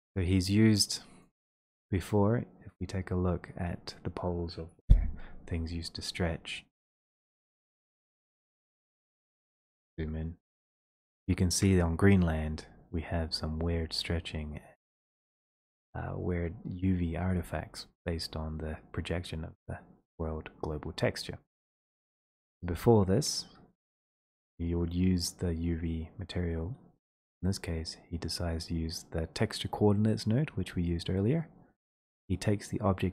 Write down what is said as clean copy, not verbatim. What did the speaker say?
So he's used before, if we take a look at the poles of where things used to stretch. Zoom in. You can see on Greenland we have some weird stretching, weird UV artifacts based on the projection of the world global texture. Before this, you would use the UV material. In this case, he decides to use the texture coordinates node, which we used earlier. He takes the object